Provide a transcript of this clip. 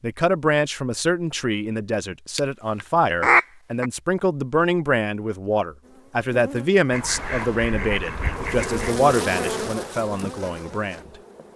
They cut a branch from a certain tree in the desert, set it on fire, and then sprinkled the burning brand with water. After that, the vehemence of the rain abated, just as the water vanished when it fell on the glowing brand.